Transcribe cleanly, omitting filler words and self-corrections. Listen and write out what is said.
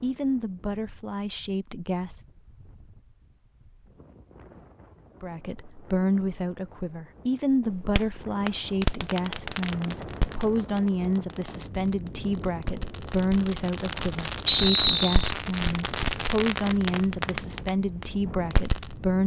Even the butterfly-shaped gas bracket burned without a quiver. Even the butterfly-shaped gas flames posed on the ends of the suspended T-bracket burned without a quiver. Shaped gas flames posed on the ends of the suspended T-bracket burned